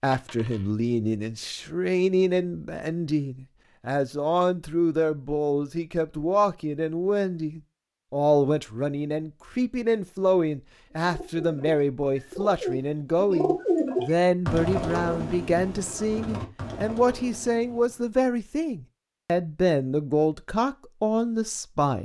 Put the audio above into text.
after him, leaning and straining and bending, as on through their bowls he kept walking and wending. All went running and creeping and flowing after the merry boy, fluttering and going. Then Birdie Brown began to sing, and what he sang was the very thing. Had been the gold cock on the spine.